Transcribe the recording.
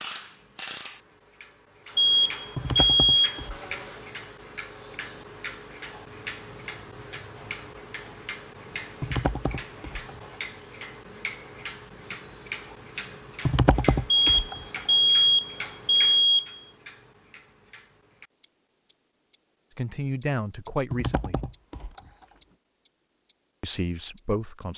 Continue down to quite recently. Receives both